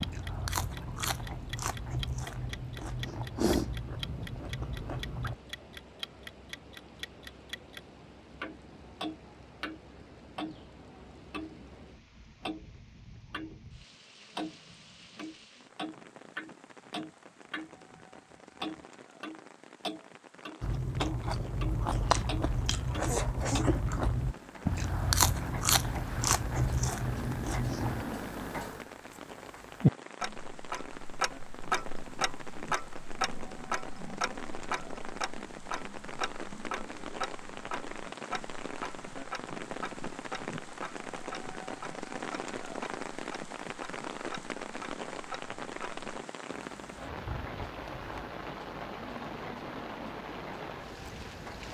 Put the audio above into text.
(no speech)